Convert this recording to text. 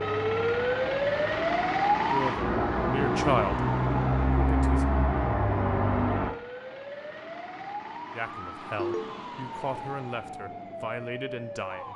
A mere child. Yakking of hell. You caught her and left her, violated and dying.